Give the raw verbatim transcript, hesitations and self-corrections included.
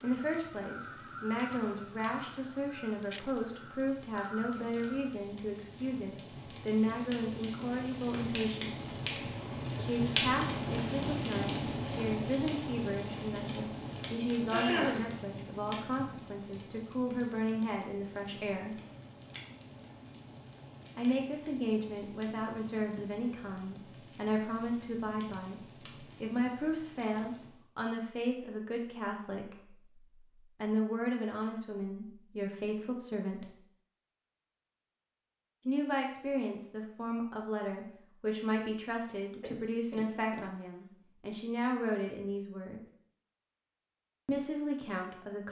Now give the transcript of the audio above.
In the first place, Magdalen's rash assertion of her post proved to have no better reason to excuse it than Magdalen's incorrigible impatience. She had passed a sleepless night, she had risen feverish from lecture, and she had gone to the necklace of all consequences to cool her burning head in the fresh air. I make this engagement without reserves of any kind, and I promise to abide by it. If my proofs fail, on the faith of a good Catholic, and the word of an honest woman, your faithful servant. I knew by experience the form of letter which might be trusted to produce an effect on him, and she now wrote it in these words. Missus Lecount of the